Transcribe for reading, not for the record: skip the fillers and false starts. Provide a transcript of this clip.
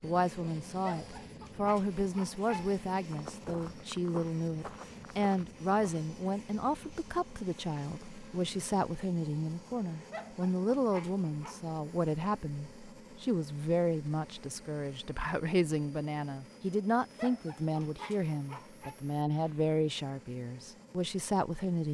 The wise woman saw it, for all her business was with Agnes, though she little knew it, and, rising, went and offered the cup to the child, where she sat with her knitting in a corner. When the little old woman saw what had happened, she was very much discouraged about raising Banana. He did not think that the man would hear him, but the man had very sharp ears, where she sat with her knitting